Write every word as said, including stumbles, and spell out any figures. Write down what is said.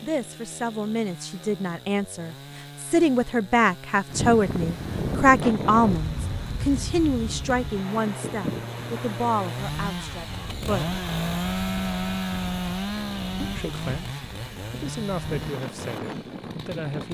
This for several minutes she did not answer, sitting with her back half toward me, cracking almonds, continually striking one step with the ball of her outstretched foot. Children, it is enough that you have said it, that I have